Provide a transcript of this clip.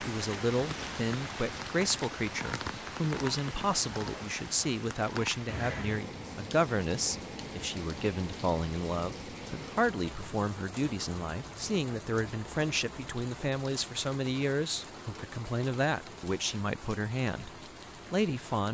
He was a little, thin, quick, graceful creature, whom it was impossible that you should see without wishing to have near you. A governess, if she were given to falling in love, could hardly perform her duties in life. Seeing that there had been friendship between the families for so many years, who could complain of that, to which she might put her hand? Lady Fawn